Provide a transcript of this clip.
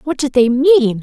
What did they mean?